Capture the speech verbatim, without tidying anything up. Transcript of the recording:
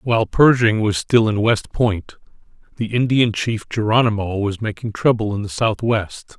While Pershing was still in West Point, the Indian chief Geronimo was making trouble in the southwest.